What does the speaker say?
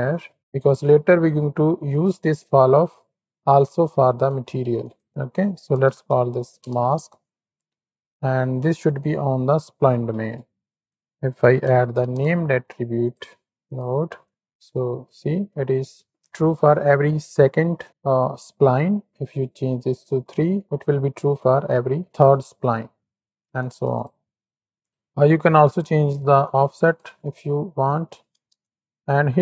because later we're going to use this fall off also for the material. Okay, so let's call this mask, and this should be on the spline domain. If I add the named attribute node, so see, it is true for every second spline. If you change this to 3, it will be true for every third spline, and so on. You can also change the offset if you want, and here